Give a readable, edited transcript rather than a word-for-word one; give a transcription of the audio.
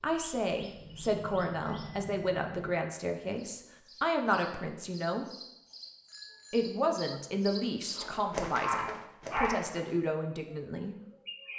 "I say," said Coronel, as they went up the grand staircase, "I am not a prince, you know." "It wasn't in the least compromising," protested Udo indignantly.